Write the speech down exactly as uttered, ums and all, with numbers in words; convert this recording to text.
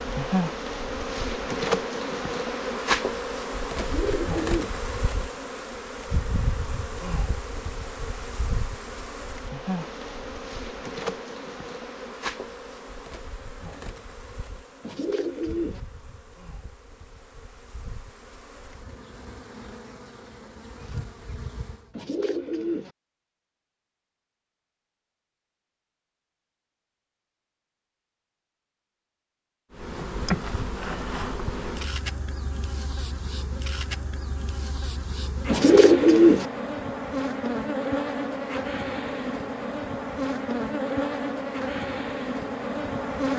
Aha. Aha.